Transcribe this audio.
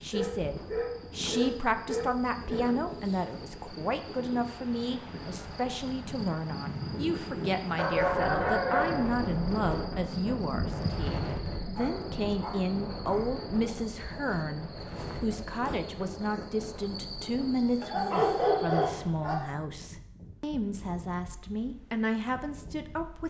She said she practiced on that piano and that it was quite good enough for me, especially to learn on. You forget, my dear fellow, that I'm not in love as you are, said he. Then came in old Mrs. Hearn, whose cottage was not distant 2 minutes' walk from the small house. James has asked me, and I haven't stood up with